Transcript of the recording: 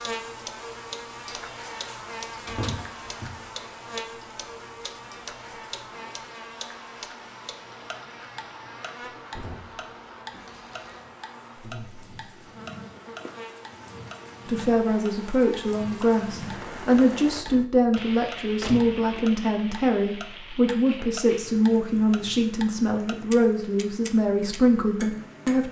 The Fairbrother's approached along the grass, and had just stooped down to lecture a small black and tan terrier, which would persist in walking on the sheet and smelling at the rose leaves as Mary sprinkled them.